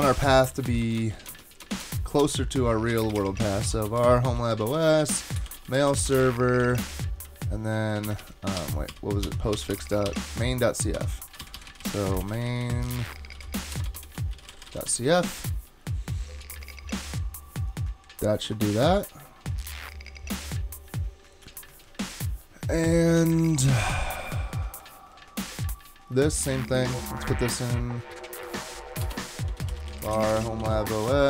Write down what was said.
on our path to be closer to our real world path. So var HomeLab OS, mail server, and then wait, what was it? Postfix.main.cf. So main.cf. That should do that. And this same thing. Let's put this in var HomeLab OS.